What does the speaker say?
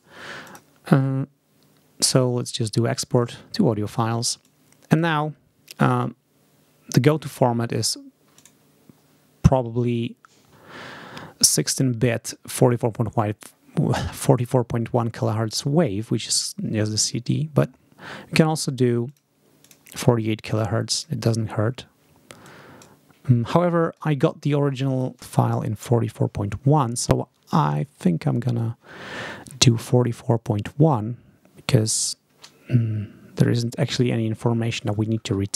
So let's just do export to audio files. And now the go-to format is probably 16-bit 44.1 kilohertz wave, which is just the CD, but you can also do 48 kilohertz. It doesn't hurt. However, I got the original file in 44.1, so I think I'm gonna do 44.1 because there isn't actually any information that we need to retain.